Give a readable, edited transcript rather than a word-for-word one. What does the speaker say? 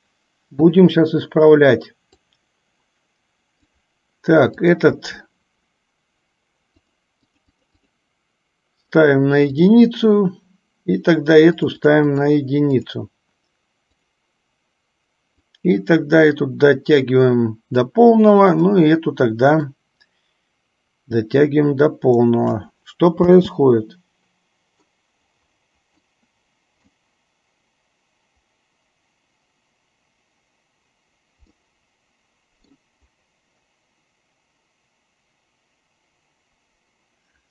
Будем сейчас исправлять. Так, этот ставим на единицу. И тогда эту ставим на единицу. И тогда эту дотягиваем до полного. Ну и эту тогда дотягиваем до полного. Что происходит?